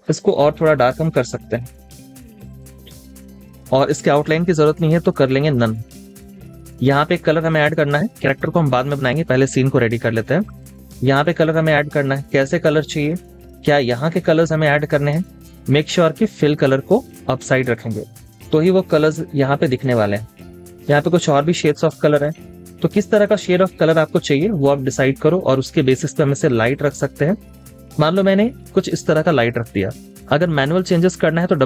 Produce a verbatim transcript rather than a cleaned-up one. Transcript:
इसको और थोड़ा डार्क हम कर सकते हैं, और इसके आउटलाइन की जरूरत नहीं है तो कर लेंगे नन। यहाँ पे कलर हमें ऐड करना है, कैरेक्टर को हम बाद में बनाएंगे, पहले सीन को रेडी कर लेते हैं। यहाँ पे कलर हमें ऐड करना है, कैसे कलर चाहिए, क्या यहाँ के कलर्स हमें ऐड करने हैं, मेक श्योर कि फिल कलर को अपसाइड रखेंगे तो ही वो कलर्स यहाँ पे दिखने वाले हैं। यहाँ पे कुछ और भी शेड्स ऑफ कलर है, तो किस तरह का शेड ऑफ कलर आपको चाहिए वो आप डिसाइड करो, और उसके बेसिस पे हम इसे लाइट रख सकते हैं। मान लो मैंने कुछ इस तरह का लाइट रख दिया, अगर मैनुअल चेंजेस करना है तो